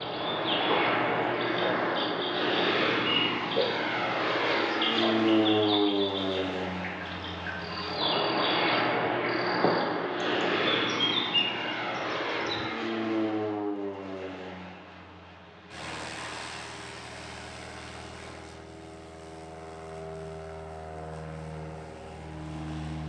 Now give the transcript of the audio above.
(no speech)